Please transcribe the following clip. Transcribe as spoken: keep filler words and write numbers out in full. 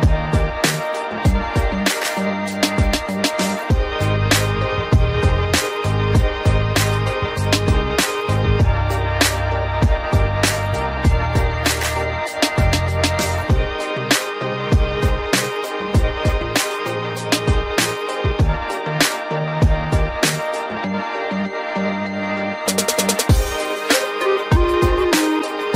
(no speech)